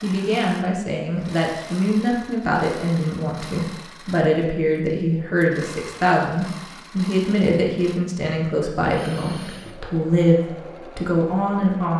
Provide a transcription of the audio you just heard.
He began by saying that he knew nothing about it and didn't want to, but it appeared that he had heard of the 6,000, and he admitted that he had been standing close by at the moment. To live, to go on and on,